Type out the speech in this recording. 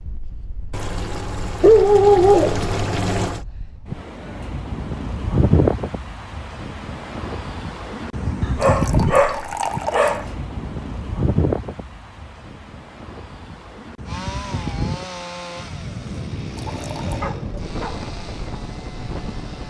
(no speech)